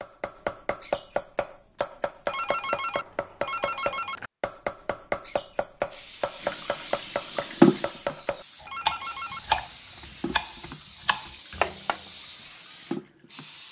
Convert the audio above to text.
(no speech)